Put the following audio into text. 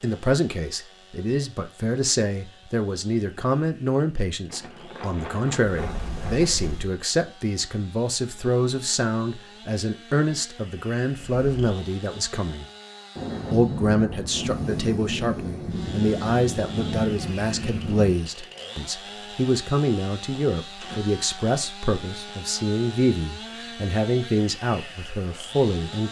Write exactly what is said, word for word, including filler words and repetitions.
In the present case, it is but fair to say there was neither comment nor impatience. On the contrary, they seemed to accept these convulsive throes of sound as an earnest of the grand flood of melody that was coming. Old Grammont had struck the table sharply, and the eyes that looked out of his mask had blazed. He was coming now to Europe for the express purpose of seeing Vivi and having things out with her fully and